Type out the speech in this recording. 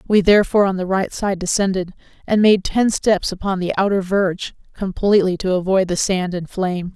We therefore on the right side descended, and made 10 steps upon the outer verge, completely to avoid the sand and flame.